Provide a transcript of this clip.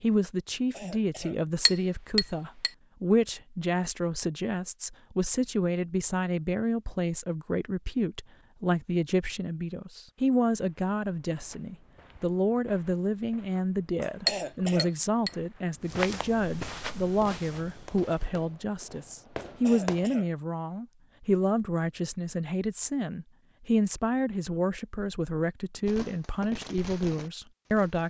He was the chief deity of the city of Cuthah, which, Jastrow suggests, was situated beside a burial place of great repute, like the Egyptian Abydos. He was a god of destiny, the lord of the living and the dead, and was exalted as the great judge, the lawgiver who upheld justice. He was the enemy of wrong. He loved righteousness and hated sin. He inspired his worshippers with rectitude and punished evildoers. Herodotus